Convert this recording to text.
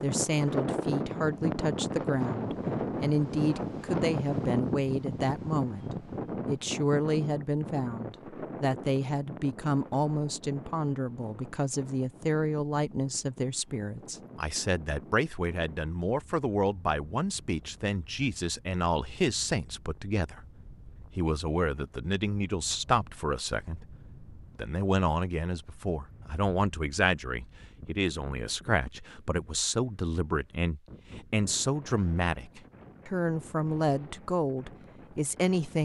Their sandaled feet hardly touched the ground, and indeed could they have been weighed at that moment, it surely had been found that they had become almost imponderable because of the ethereal lightness of their spirits. I said that Braithwaite had done more for the world by one speech than Jesus and all his saints put together. He was aware that the knitting needles stopped for a second. Then they went on again as before. I don't want to exaggerate. It is only a scratch, but it was so deliberate and so dramatic. Turn from lead to gold is anything